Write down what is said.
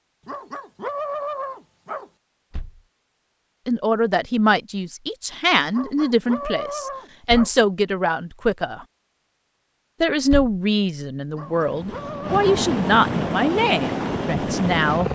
in order that he might use each hand in a different place, and so get around quicker. There is no reason in the world why you should not know my name right now.